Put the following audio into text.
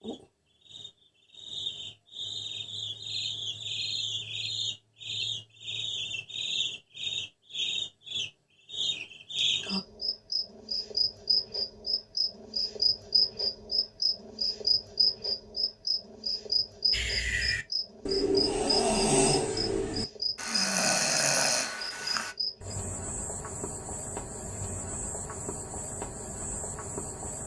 (no speech)